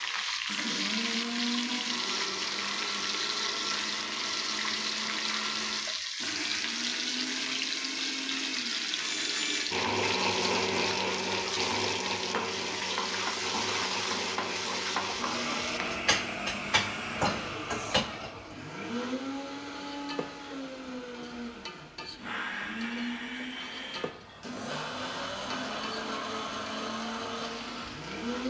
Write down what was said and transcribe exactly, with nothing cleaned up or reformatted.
(no speech)